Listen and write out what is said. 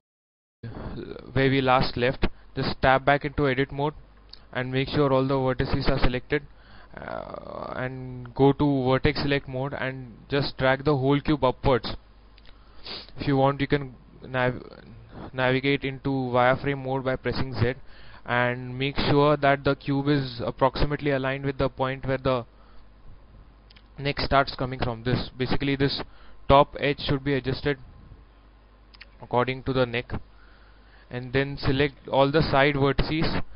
where we last left. Just tap back into edit mode and make sure all the vertices are selected, and go to vertex select mode and just drag the whole cube upwards. If you want, you can navigate into wireframe mode by pressing Z, and make sure that the cube is approximately aligned with the point where the neck starts coming from. Basically this top edge should be adjusted according to the neck, and then select all the side vertices